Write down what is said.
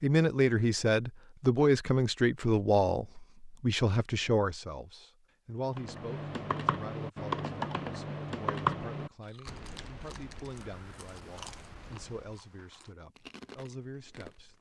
A minute later he said, "The boy is coming straight for the wall. We shall have to show ourselves." And while he spoke, there was a rattle of falling stones. The boy was partly climbing and partly pulling down the dry wall. And so Elzevir stood up. Elzevir stepped.